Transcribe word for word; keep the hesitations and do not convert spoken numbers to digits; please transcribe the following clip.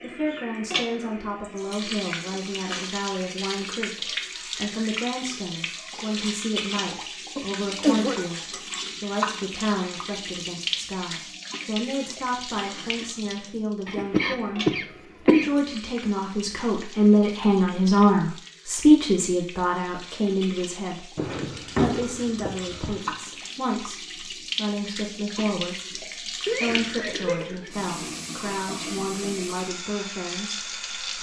The fairground stands on top of a low hill rising out of the valley of Lime Creek, and from the grandstand, one can see at night, over a cornfield, the lights of the town reflected against the sky. Then they had stopped by a place-near field of young corn, and George had taken off his coat and let it hang on his arm. Speeches he had thought out came into his head, but they seemed utterly pointless. Once, running swiftly forward, Helen tripped George and fell, crowds wandering in lighted thoroughfares,